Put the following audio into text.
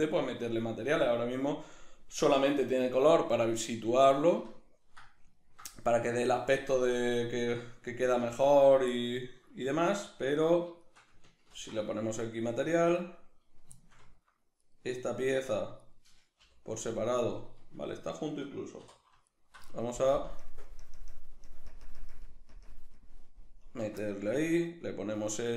puede meterle materiales. Ahora mismo solamente tiene color para situarlo, para que dé el aspecto de que queda mejor y demás, pero si le ponemos aquí material, esta pieza por separado, vale, está junto incluso. Vamos a meterle ahí, le ponemos el